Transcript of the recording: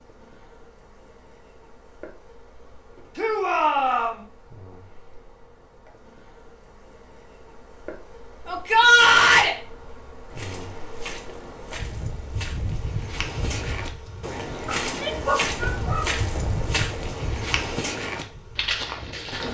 Oh God!